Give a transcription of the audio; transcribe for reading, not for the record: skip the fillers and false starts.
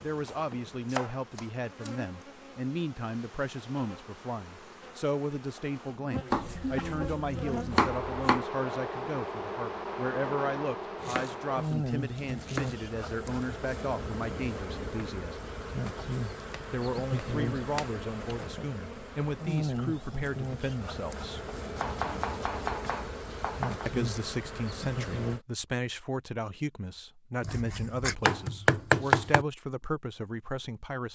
There was obviously no help to be had from them, and meantime the precious moments were flying. So, with a disdainful glance, I turned on my heels and set off alone as hard as I could go for the harbor. Wherever I looked, eyes dropped and timid hands fidgeted as their owners backed off from my dangerous enthusiasm. There were only 3 revolvers on board the schooner, and with these the crew prepared to defend themselves. Back as the 16th century, the Spanish forts at Alhucemas, not to mention other places, were established for the purpose of repressing piracy